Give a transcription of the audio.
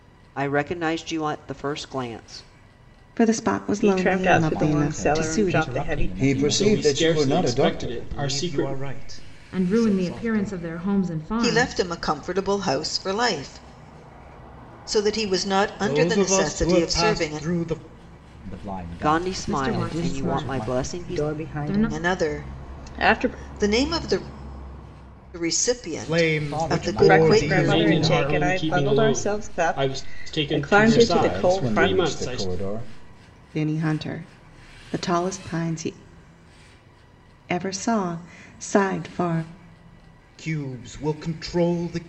I recognized you at the first glance. For the spot was lonely and lovely enough to suit it. He perceived that you were not a doctor. Our secret are right. And ruined the appearance of their homes and farms. He left him a comfortable house for life, so that he was not under the necessity of serving it. Gandhi smiled. And you want my blessing? Another. After the name of the recipient of the good Quaker mother and Jake and I bundled ourselves up and climbed into the cold front corridor. Benny Hunter, the tallest pines he ever saw, sighed far. Cubes will control the